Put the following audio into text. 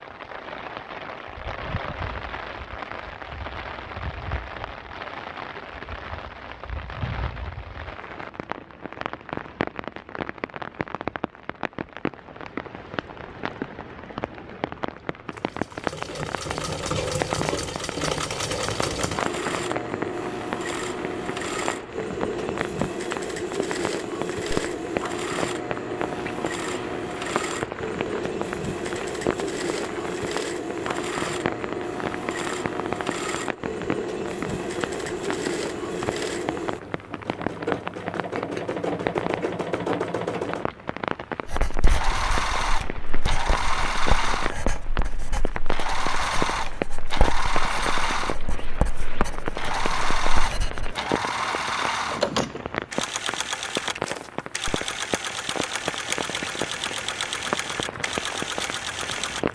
(no speech)